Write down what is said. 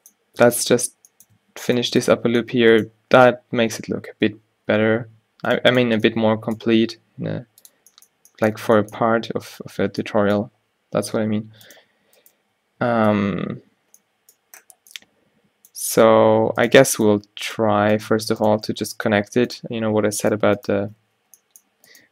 let's just finish this upper loop here. That makes it look a bit better. I mean a bit more complete, like for a part of a tutorial. That's what I mean. So I guess we'll try first of all to just connect it. You know what I said about the